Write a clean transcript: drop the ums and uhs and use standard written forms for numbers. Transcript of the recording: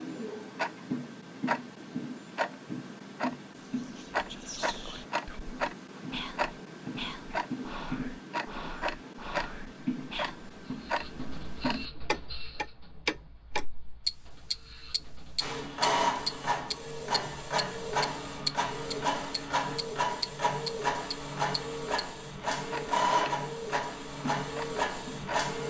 (no speech)